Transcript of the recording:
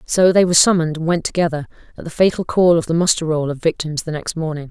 So they were summoned and went together at the fatal call of the muster roll of victims the next morning.